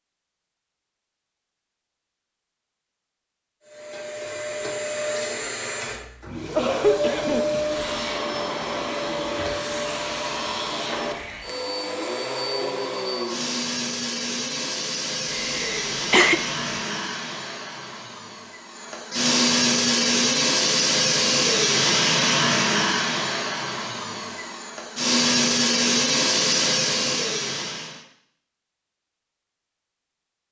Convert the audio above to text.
(no speech)